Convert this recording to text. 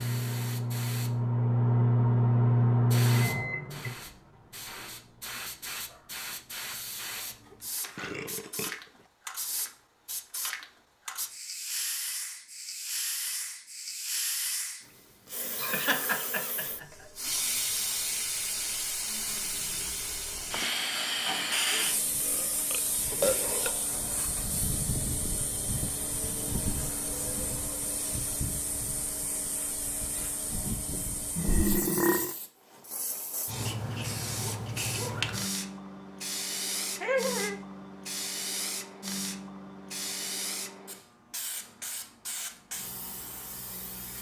(no speech)